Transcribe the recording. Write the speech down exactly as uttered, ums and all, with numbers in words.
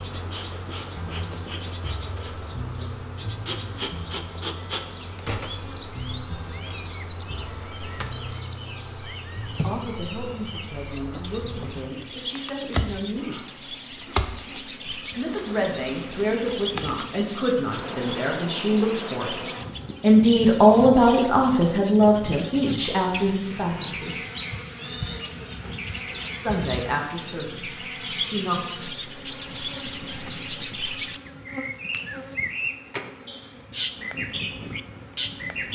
Offered to help Missus Redmond look for things, but she said it was no use. Missus Redmond swears it was not and could not have been there when she looked for it. Indeed, all about his office had loved him, each after his faculty. Sunday after service, she knocked.